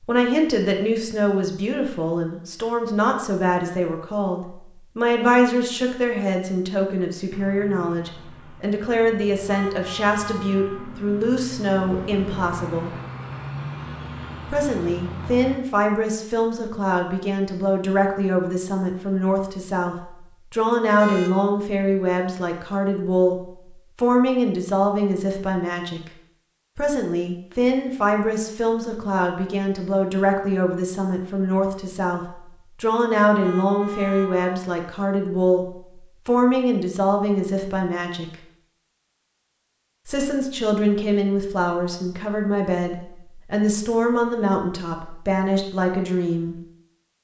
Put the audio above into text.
When I hinted that new snow was beautiful and storms not so bad as they were called, my advisors shook their heads in token of superior knowledge and declared the ascent of Shasta Butte through loose snow impossible. Presently, thin, fibrous films of cloud began to blow directly over the summit from north to south, drawn out in long fairy webs like carded wool, forming and dissolving as if by magic. Presently, thin, fibrous films of cloud began to blow directly over the summit from north to south, drawn out in long fairy webs like carded wool, forming and dissolving as if by magic. Sisson's children came in with flowers and covered my bed, and the storm on the mountaintop vanished like a dream.